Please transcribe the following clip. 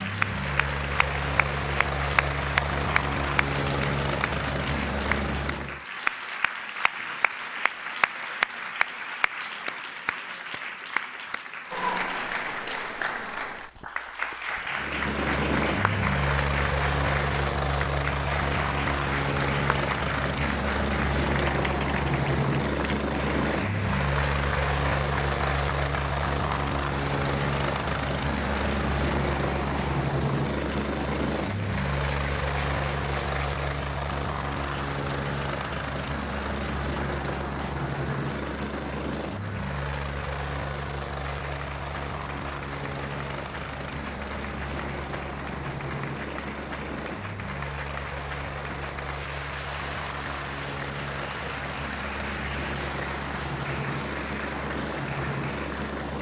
(no speech)